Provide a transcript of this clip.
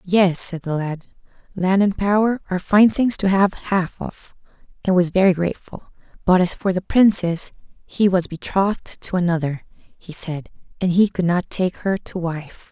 "Yes," said the lad. "Land and power are fine things to have half of," and was very grateful. But as for the princess, he was betrothed to another, he said, and he could not take her to wife.